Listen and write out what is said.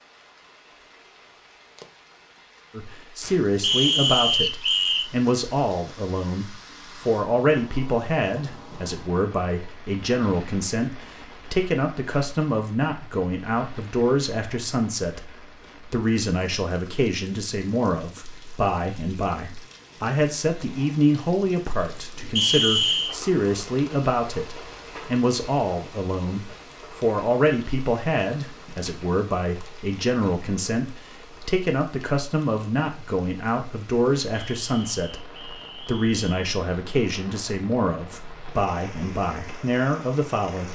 seriously about it, and was all alone, for already people had, as it were by a general consent, taken up the custom of not going out of doors after sunset, the reason I shall have occasion to say more of by and by. I had set the evening wholly apart to consider seriously about it, and was all alone, for already people had, as it were by a general consent, taken up the custom of not going out of doors after sunset, the reason I shall have occasion to say more of by and by. Ne'er of the following.